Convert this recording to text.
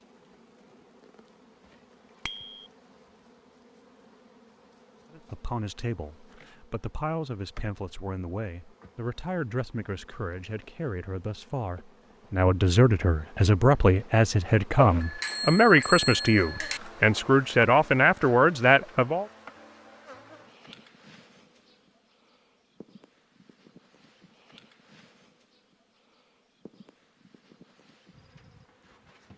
upon his table, but the piles of his pamphlets were in the way. The retired dressmaker's courage had carried her thus far. Now it deserted her as abruptly as it had come. "A Merry Christmas to you." And Scrooge said often afterwards that of all...